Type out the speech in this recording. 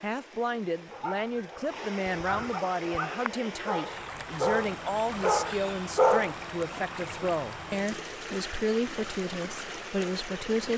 Half blinded, Lanyard clipped the man round the body and hugged him tight, exerting all his skill and strength to effect a throw. It was purely fortuitous, but it was fortuitous